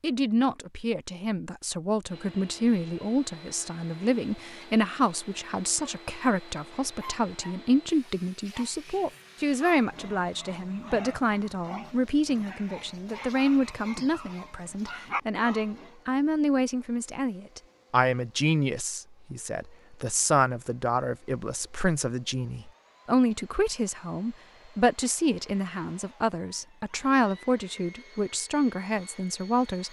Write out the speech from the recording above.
It did not appear to him that Sir Walter could materially alter his style of living in a house which had such a character of hospitality and ancient dignity to support. She was very much obliged to him, but declined it all, repeating her conviction that the rain would come to nothing at present, then adding, "I am only waiting for Mr. Elliot." "I am a genius," he said, "the son of the daughter of Iblis, prince of the genii." Only to quit his home, but to see it in the hands of others, a trial of fortitude which stronger heads than Sir Walter's